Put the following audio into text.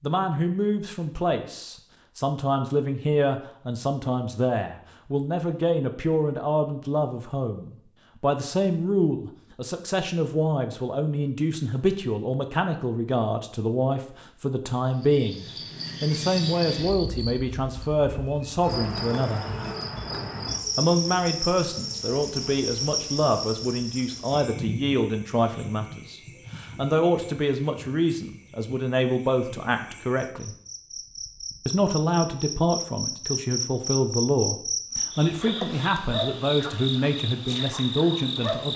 the man who moves from place, sometimes living here and sometimes there, will never gain a pure and ardent love of home. By the same rule, a succession of wives will only induce an habitual or mechanical regard to the wife for the time being, in the same way as loyalty may be transferred from one sovereign to another. Among married persons there ought to be as much love as would induce either to yield in trifling matters, and there ought to be as much reason as would enable both to act correctly. She was not allowed to depart from it till she had fulfilled the law, and it frequently happened that those to whom nature had been less indulgent than to others